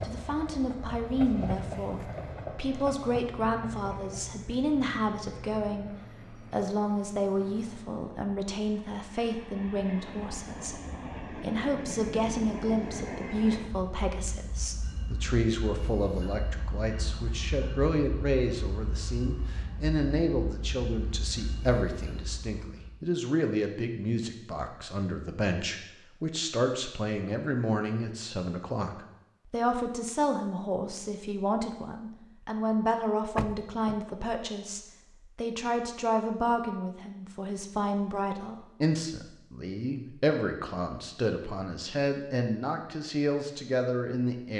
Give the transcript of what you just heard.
To the Fountain of Pirene, therefore, people's great-grandfathers had been in the habit of going as long as they were youthful and retained their faith in winged horses, in hopes of getting a glimpse of the beautiful Pegasus. The trees were full of electric lights which shed brilliant rays over the scene and enabled the children to see everything distinctly. It is really a big music box under the bench, which starts playing every morning at 7 o'clock. They offered to sell him a horse if he wanted one, and when Bellerophon declined the purchase, they tried to drive a bargain with him for his fine bridle. Instantly, every clown stood upon his head and knocked his heels together in the air.